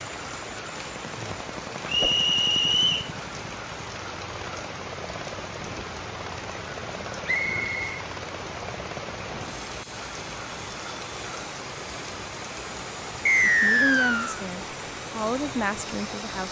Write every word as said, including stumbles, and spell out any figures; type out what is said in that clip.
Moving down the stairs, followed his master into the house